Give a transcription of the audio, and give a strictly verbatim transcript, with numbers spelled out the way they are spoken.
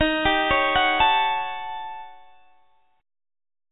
(no speech)